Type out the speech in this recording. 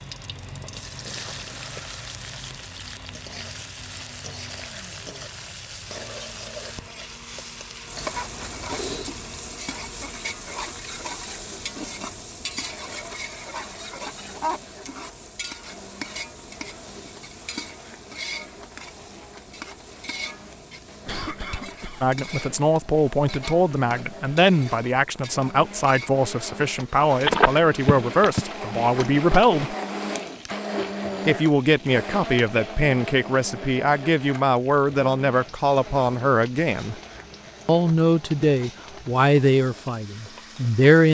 Magnet with its north pole pointed toward the magnet, and then, by the action of some outside force of sufficient power, its polarity were reversed. The bar would be repelled. If you will get me a copy of that pancake recipe, I give you my word that I'll never call upon her again. All know today why they are fighting, and therein